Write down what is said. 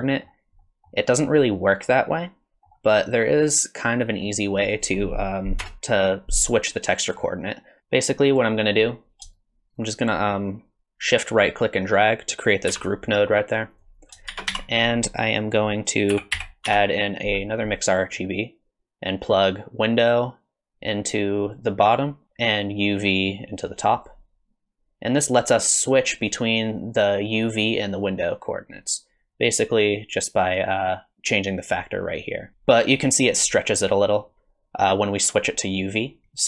it doesn't really work that way, but there is kind of an easy way to switch the texture coordinate. Basically what I'm going to do, I'm just going to shift right click and drag to create this group node right there. And I am going to add in another MixRGB and plug window into the bottom and UV into the top. And this lets us switch between the UV and the window coordinates, basically just by changing the factor right here. But you can see it stretches it a little when we switch it to UV.